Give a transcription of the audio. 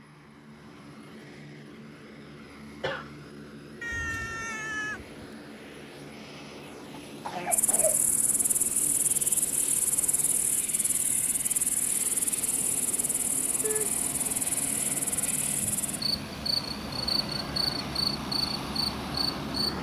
(no speech)